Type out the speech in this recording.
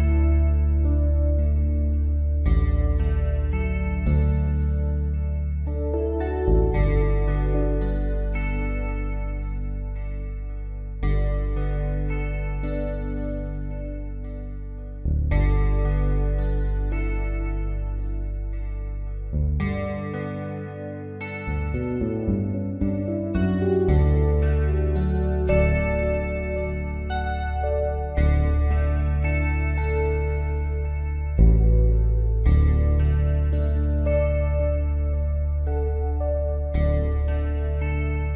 (no speech)